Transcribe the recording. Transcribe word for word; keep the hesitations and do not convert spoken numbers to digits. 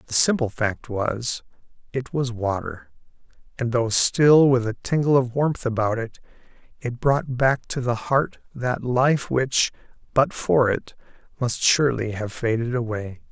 The simple fact was, it was water, and though still with a tingle of warmth about it, it brought back to the heart that life which, but for it, must surely have faded away.